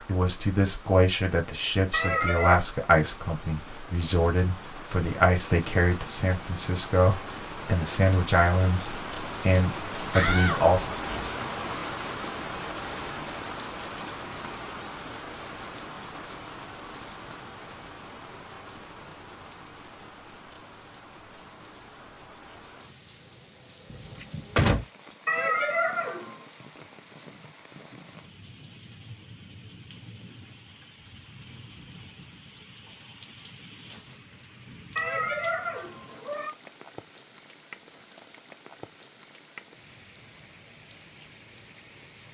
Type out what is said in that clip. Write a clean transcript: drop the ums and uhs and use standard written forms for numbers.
It was to this glacier that the ships of the Alaska Ice Company resorted for the ice they carried to San Francisco and the Sandwich Islands, and I believe also